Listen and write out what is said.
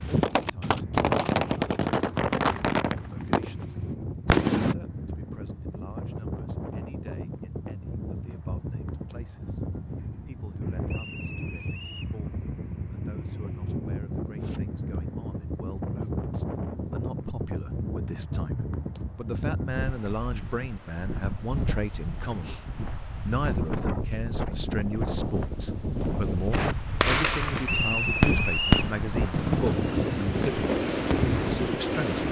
People who let others do their thinking for them, and those who are not aware of the great things going on in world movements, are not popular with this type. But the fat man and the large-brained man have one trait in common. Neither of them cares for strenuous sports. Furthermore, everything will be piled with newspapers, magazines, books, and clipboards, to extremity